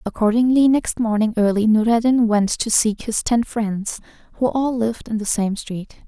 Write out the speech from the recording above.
Accordingly, next morning early, Nureddin went to seek his 10 friends, who all lived in the same street.